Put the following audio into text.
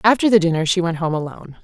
After the dinner, she went home alone.